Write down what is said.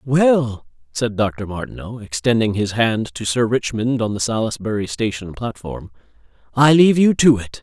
"Well," said Dr. Martineau, extending his hand to Sir Richmond on the Salisbury station platform, "I leave you to it.